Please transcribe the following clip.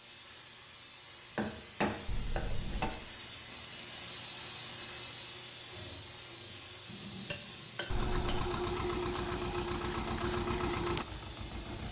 (no speech)